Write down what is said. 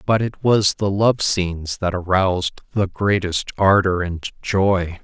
but it was the love scenes that aroused the greatest ardor and joy.